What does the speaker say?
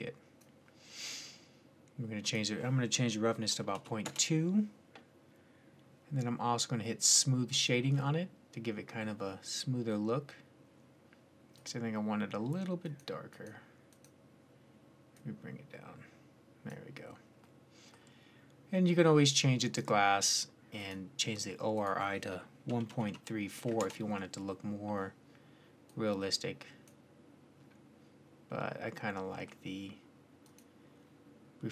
it. We're going to change it. I'm going to change the roughness to about 0.2, and then I'm also going to hit smooth shading on it to give it kind of a smoother look. Because I think I want it a little bit darker. Let me bring it down. There we go. And you can always change it to glass and change the ORI to 1.34 if you want it to look more realistic. But I kind of like the